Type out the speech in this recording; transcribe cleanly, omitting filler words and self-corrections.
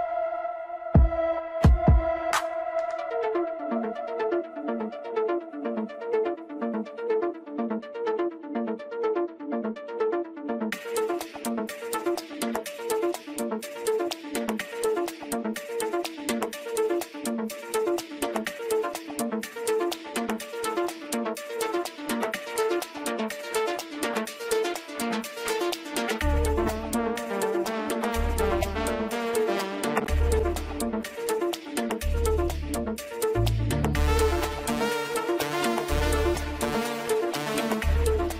(no speech)